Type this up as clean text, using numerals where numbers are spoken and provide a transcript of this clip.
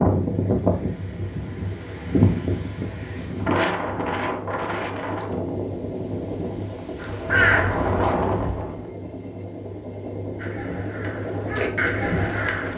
(no speech)